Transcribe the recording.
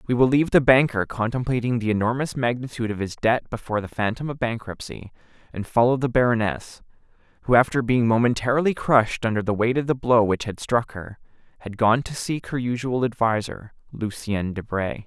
We will leave the banker contemplating the enormous magnitude of his debt before the phantom of bankruptcy, and follow the Baroness, who, after being momentarily crushed under the weight of the blow which had struck her, had gone to seek her usual adviser, Lucien Debray.